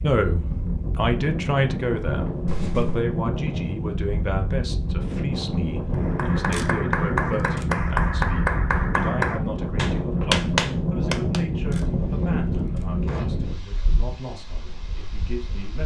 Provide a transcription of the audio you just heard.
No, I did try to go there, but the Wajiji were doing their best to fleece me, as they did both Bertie and Speak, but I had not a great deal of luck. There was a good-natured abandon of our cast, which was not lost on me if he gives me